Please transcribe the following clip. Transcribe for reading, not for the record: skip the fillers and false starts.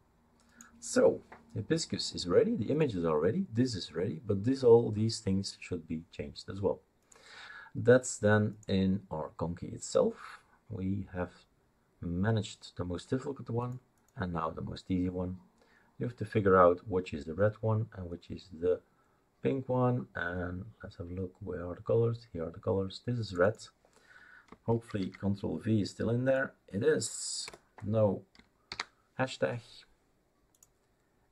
So Hibiscus is ready, the images are ready, this is ready, but all these things should be changed as well. That's then in our Conky itself. We have managed the most difficult one and now the most easy one. You have to figure out which is the red one and which is the pink one, and let's have a look. Where are the colors? Here are the colors. This is red. Hopefully Ctrl V is still in there. It is. No hashtag.